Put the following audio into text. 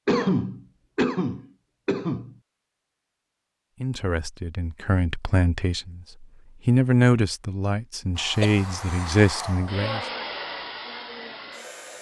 Interested in currant plantations, he never noticed the lights and shades that exist in the graves.